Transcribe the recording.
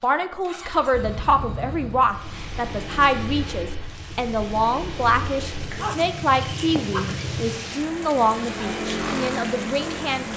Barnacles cover the top of every rock that the tide reaches, and the long, blackish, snake-like seaweed is strewn along the beach. The opinion of the green hand